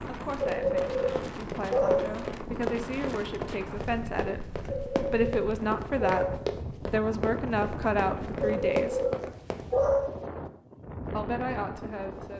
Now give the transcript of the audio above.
"Of course I admit," replied Sancho, "because I see your worship takes offence at it; but if it was not for that, there was work enough cut out for 3 days." "I'll bet I ought to have said